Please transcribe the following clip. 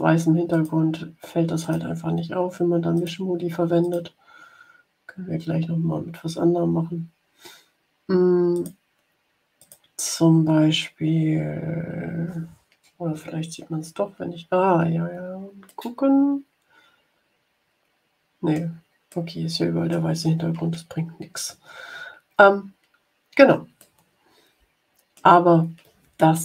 weißem Hintergrund fällt das halt einfach nicht auf, wenn man da Mischmodi verwendet. Können wir gleich nochmal mit was anderem machen. Zum Beispiel, oder vielleicht sieht man es doch, wenn ich, gucken. Nee, okay, ist ja überall der weiße Hintergrund, das bringt nichts. Genau. Aber das